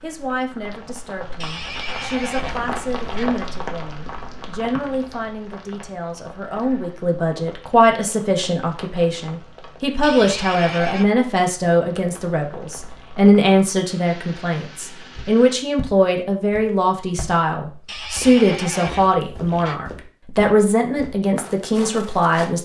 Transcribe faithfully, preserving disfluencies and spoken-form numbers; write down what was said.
His wife never disturbed him. She was a placid, ruminative woman, generally finding the details of her own weekly budget quite a sufficient occupation. He published, however, a manifesto against the rebels, and in answer to their complaints, in which he employed a very lofty style, suited to so haughty a monarch. That resentment against the king's reply was